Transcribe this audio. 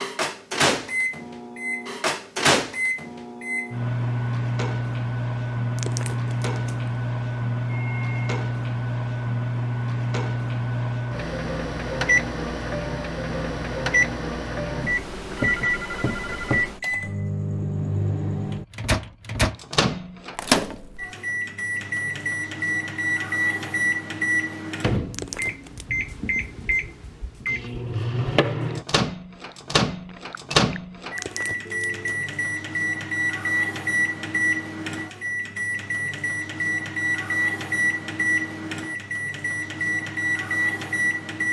(no speech)